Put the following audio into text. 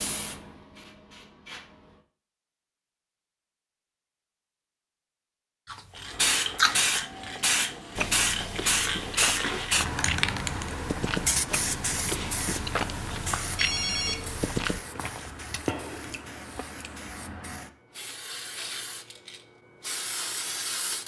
(no speech)